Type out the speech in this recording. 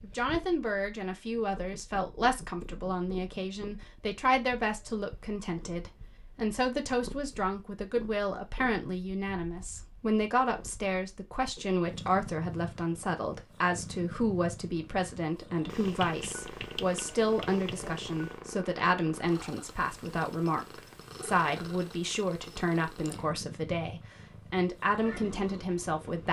Jonathan Burge and a few others felt less comfortable on the occasion, they tried their best to look contented, and so the toast was drunk with a goodwill apparently unanimous. When they got upstairs, the question which Arthur had left unsettled, as to who was to be president and who vice, was still under discussion, so that Adam's entrance passed without remark. Side would be sure to turn up in the course of the day, and Adam contented himself with that.